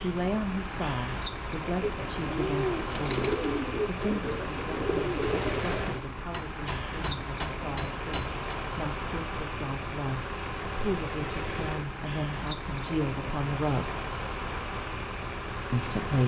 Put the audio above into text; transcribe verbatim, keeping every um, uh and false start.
He lay on his side, his left cheek against the floor. The fingers of his left hand stuck in the powder green bosom of his soft shirt, now stiffed with dark blood, a pool of which had formed and then half congealed upon the rug. Instantly,